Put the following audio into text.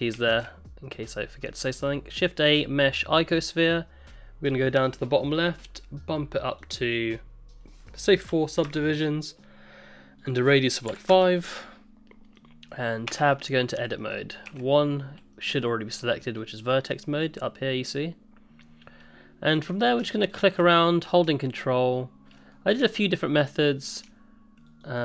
keys there in case I forget to say something. Shift A, mesh icosphere. We're going to go down to the bottom left, bump it up to say 4 subdivisions and a radius of like 5, and tab to go into edit mode. 1 should already be selected, which is vertex mode up here, you see. And from there we're just going to click around holding control. I did a few different methods.